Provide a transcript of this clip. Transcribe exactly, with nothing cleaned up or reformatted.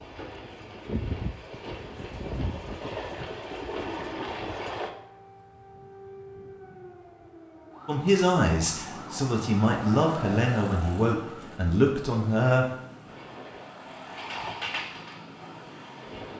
On his eyes, so that he might love Helena when he woke and looked on her.